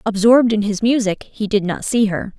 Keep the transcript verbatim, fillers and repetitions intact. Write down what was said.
Absorbed in his music, he did not see her.